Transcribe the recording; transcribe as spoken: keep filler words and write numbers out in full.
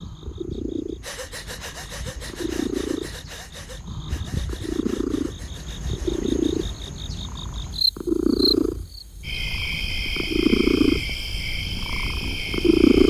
(no speech)